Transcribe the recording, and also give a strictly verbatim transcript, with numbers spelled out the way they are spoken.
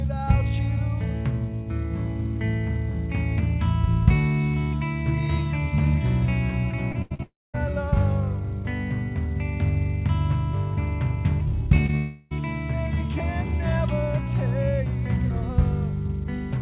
(no speech)